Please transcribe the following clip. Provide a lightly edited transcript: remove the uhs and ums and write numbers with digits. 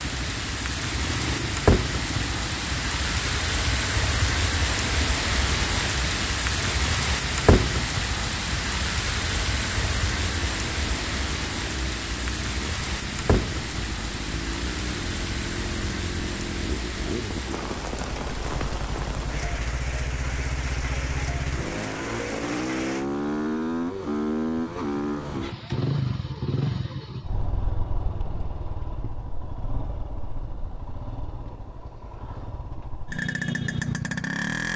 (no speech)